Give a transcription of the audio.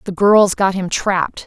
The girls got him trapped.